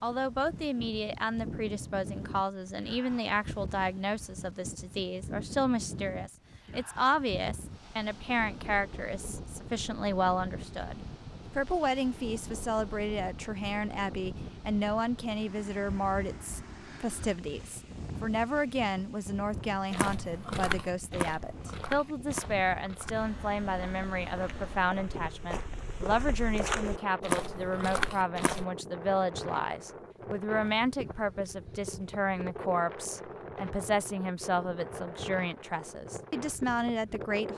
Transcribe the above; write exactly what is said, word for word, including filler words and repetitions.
Although both the immediate and the predisposing causes and even the actual diagnosis of this disease are still mysterious, its obvious and apparent character is sufficiently well understood. Purple Wedding Feast was celebrated at Treherne Abbey, and no uncanny visitor marred its festivities, for never again was the North Gallery haunted by the ghostly abbot. Filled with despair and still inflamed by the memory of a profound attachment, the lover journeys from the capital to the remote province in which the village lies, with the romantic purpose of disinterring the corpse and possessing himself of its luxuriant tresses. He dismounted at the great